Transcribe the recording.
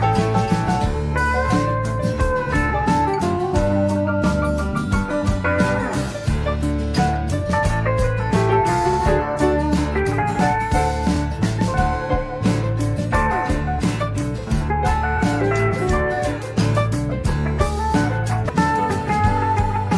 (no speech)